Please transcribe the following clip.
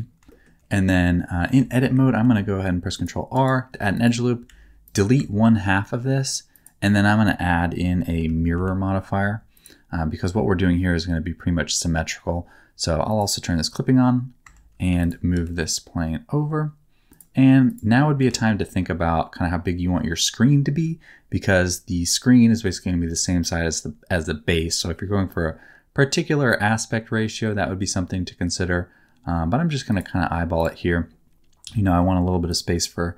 And then in edit mode, I'm gonna go ahead and press Control R to add an edge loop, delete 1/2 of this, and then I'm gonna add in a mirror modifier because what we're doing here is gonna be pretty much symmetrical. So I'll also turn this clipping on and move this plane over. And now would be a time to think about kind of how big you want your screen to be, because the screen is basically gonna be the same size as the base. So if you're going for a particular aspect ratio, that would be something to consider. But I'm just gonna kind of eyeball it here. You know, I want a little bit of space for